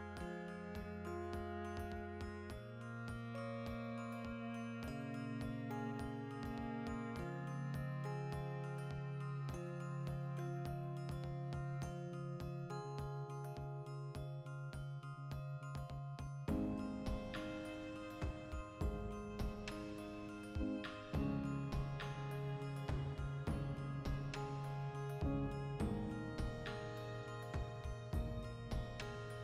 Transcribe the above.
(no speech)